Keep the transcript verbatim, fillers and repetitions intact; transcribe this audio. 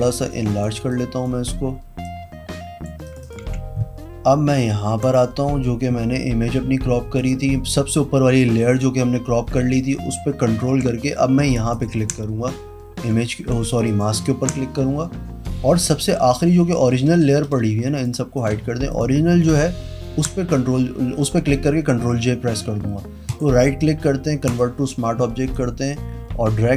थोड़ा सा इनलार्ज कर लेता हूँ मैं इसको। अब मैं यहाँ पर आता हूँ जो कि मैंने इमेज अपनी क्रॉप करी थी, सबसे ऊपर वाली लेयर जो कि हमने क्रॉप कर ली थी उस पर कंट्रोल करके अब मैं यहाँ पे क्लिक करूँगा, इमेज सॉरी मास्क के ऊपर क्लिक करूँगा और सबसे आखिरी जो कि ओरिजिनल लेयर पड़ी हुई है ना, इन सबको हाइड कर दें। ओरिजिनल जो है उस पर कंट्रोल उस पर क्लिक करके कंट्रोल जे प्रेस कर दूँगा। तो राइट क्लिक करते हैं, कन्वर्ट टू स्मार्ट ऑब्जेक्ट करते हैं और ड्रैग